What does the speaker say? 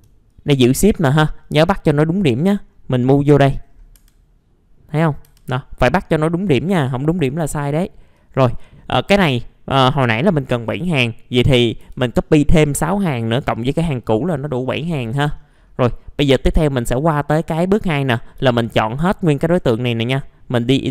Này giữ ship mà ha, nhớ bắt cho nó đúng điểm nhá. Mình mua vô đây. Thấy không? Đó, phải bắt cho nó đúng điểm nha, không đúng điểm là sai đấy. Rồi, cái này hồi nãy là mình cần 7 hàng, vậy thì mình copy thêm 6 hàng nữa cộng với cái hàng cũ là nó đủ 7 hàng ha. Rồi, bây giờ tiếp theo mình sẽ qua tới cái bước 2 nè, là mình chọn hết nguyên cái đối tượng này nè nha. Mình đi